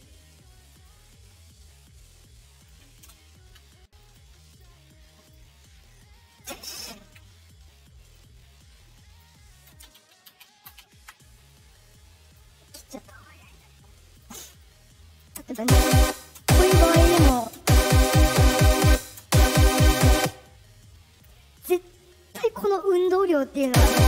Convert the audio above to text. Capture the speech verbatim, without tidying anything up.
全然こういう場合でも絶対この運動量っていうのは